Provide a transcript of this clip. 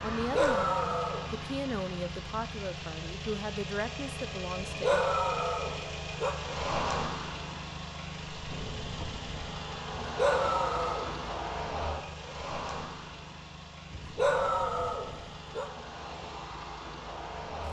On the other hand, the Pianoni of the Popular Party, who had the directness that belongs to